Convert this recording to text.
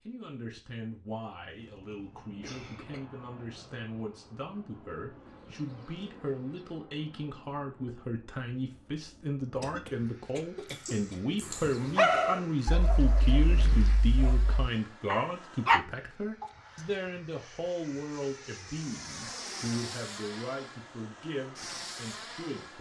Can you understand why a little creature who can't even understand what's done to her should beat her little aching heart with her tiny fist in the dark and the cold and weep her meek unresentful tears to dear kind God to protect her? Is there in the whole world a being who would have the right to forgive and could